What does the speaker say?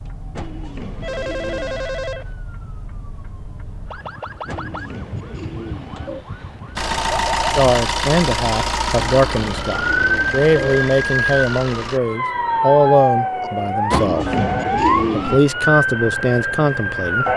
Guard and the Hat have darkened the sky, gravely making hay among the graves, all alone by themselves. The police constable stands contemplating